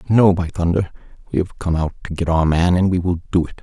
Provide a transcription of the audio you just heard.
No, by thunder, we have come out to get our man, and we will do it.